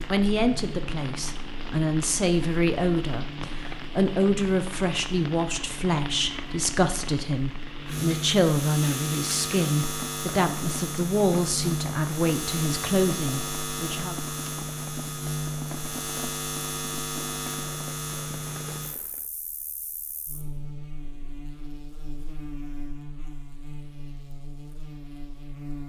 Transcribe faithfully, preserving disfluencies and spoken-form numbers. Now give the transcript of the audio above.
When he entered the place, an unsavoury odour, an odour of freshly washed flesh, disgusted him, and a chill ran over his skin. The dampness of the walls seemed to add weight to his clothing, which had...